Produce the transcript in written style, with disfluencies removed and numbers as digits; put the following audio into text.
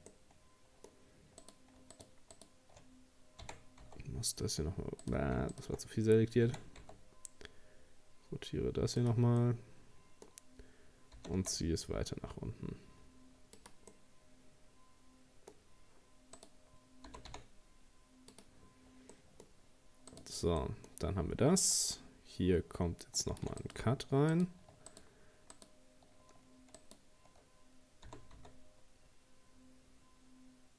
muss das hier nochmal. Das war zu viel selektiert. Rotiere das hier nochmal. Und ziehe es weiter nach unten. So, dann haben wir das. Hier kommt jetzt nochmal ein Cut rein.